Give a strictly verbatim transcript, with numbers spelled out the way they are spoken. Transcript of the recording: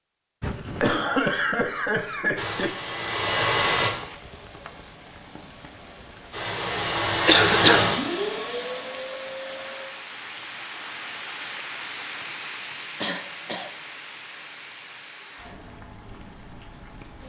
(no speech)